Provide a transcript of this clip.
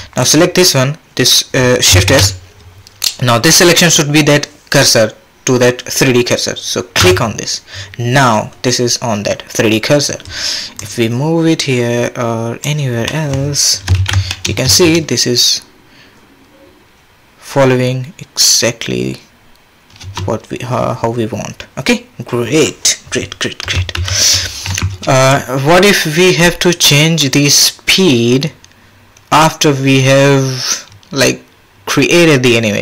Now select this one, this Shift S. Now this selection should be that cursor to that 3D cursor, so click on this. Now this is on that 3D cursor. If we move it here or anywhere else, you can see this is following exactly what we how we want. Okay, great. What if we have to change the speed after we have like created the animation?